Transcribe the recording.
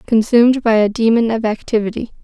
consumed by a demon of activity.